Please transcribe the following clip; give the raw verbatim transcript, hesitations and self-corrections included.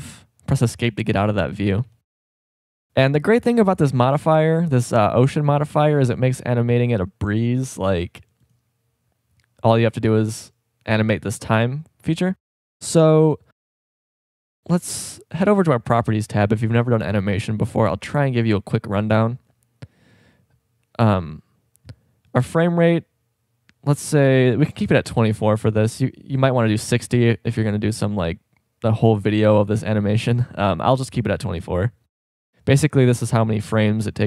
press escape to get out of that view. And the great thing about this modifier, this uh, ocean modifier, is it makes animating it a breeze. Like, all you have to do is animate this time feature. So let's head over to our properties tab. If you've never done animation before, I'll try and give you a quick rundown. Um, our frame rate, let's say we can keep it at twenty-four for this. You, you might want to do sixty if you're going to do some like the whole video of this animation. Um, I'll just keep it at twenty-four. Basically, this is how many frames it takes